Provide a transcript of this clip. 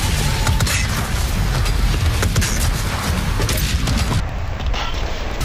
(no speech)